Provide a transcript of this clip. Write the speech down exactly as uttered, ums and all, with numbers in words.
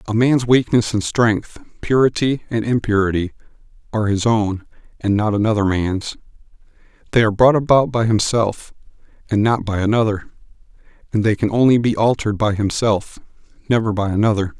A man's weakness and strength, purity and impurity, are his own and not another man's. They are brought about by himself and not by another, and they can only be altered by himself, never by another.